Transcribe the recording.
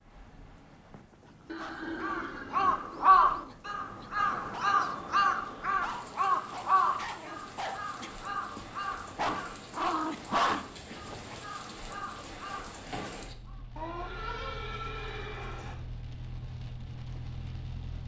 (no speech)